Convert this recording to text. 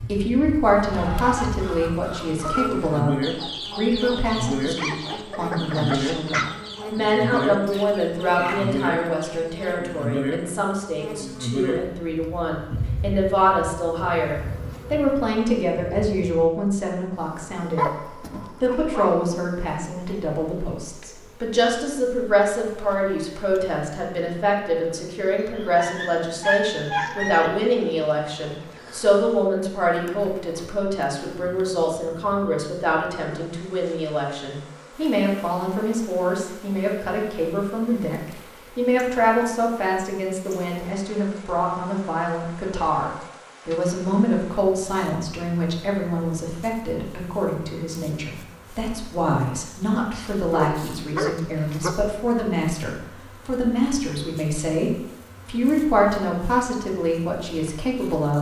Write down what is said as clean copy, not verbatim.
If you require to know positively what she is capable of, read her passage on the children. Men outnumber women throughout the entire Western Territory, in some states 2 and 3 to 1, in Nevada still higher. They were playing together as usual when 7 o'clock sounded. The patrol was heard passing to double the posts. But just as the Progressive Party's protest had been effective in securing progressive legislation without winning the election, so the Woman's Party hoped its protest would bring results in Congress without attempting to win the election. He may have fallen from his horse, he may have cut a caber from the deck, he may have traveled so fast against the wind as to have brought on a violent catarrh. There was a moment of cold silence during which everyone was affected according to his nature. That's wise, not for the lackeys, reasoned Aramis, but for the master. For the masters, we may say. If you require to know positively what she is capable of,